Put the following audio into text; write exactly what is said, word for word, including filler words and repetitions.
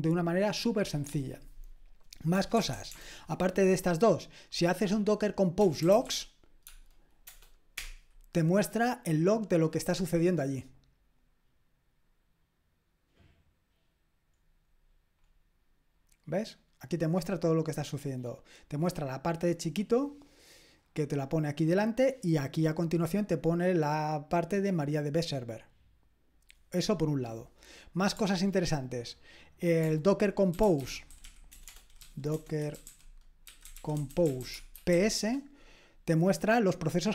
de una manera súper sencilla. Más cosas, aparte de estas dos, si haces un Docker Compose Logs, te muestra el log de lo que está sucediendo allí. ¿Ves? Aquí te muestra todo lo que está sucediendo. Te muestra la parte de chiquito, que te la pone aquí delante, y aquí a continuación te pone la parte de MariaDB Server. Eso por un lado. Más cosas interesantes. El Docker Compose, Docker Compose P S, te muestra los procesos